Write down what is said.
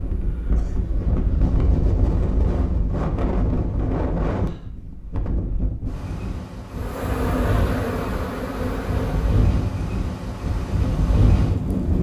(no speech)